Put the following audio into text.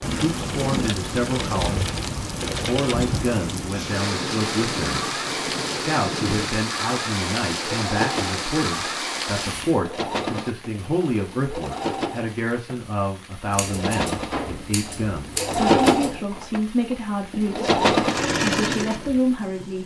Troops formed into several columns. 4 light guns went down the slope with them. Scouts who had been out in the night came back and reported that the fort, consisting wholly of earthworks, had a garrison of 1,000 men with 8 guns. The heavy drugs seemed to make it hard for you to sleep, and so she left the room hurriedly